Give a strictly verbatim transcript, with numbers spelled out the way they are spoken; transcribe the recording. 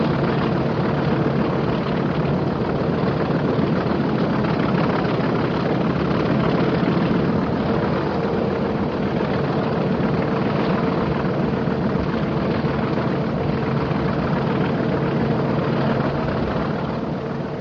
(no speech)